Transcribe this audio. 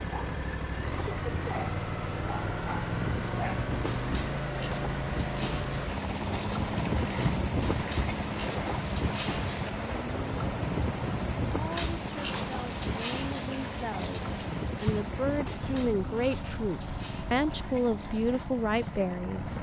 All the church bells rang against bells, and the birds came in great troops, branch full of beautiful ripe berries.